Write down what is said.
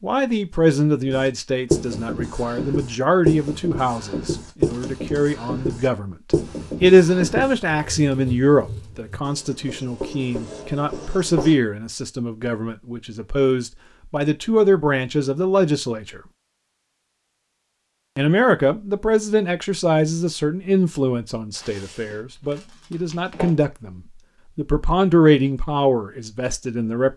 Why the President of the United States does not require the majority of the two houses in order to carry on the government. It is an established axiom in Europe that a constitutional king cannot persevere in a system of government which is opposed by the two other branches of the legislature. In America, the president exercises a certain influence on state affairs, but he does not conduct them. The preponderating power is vested in the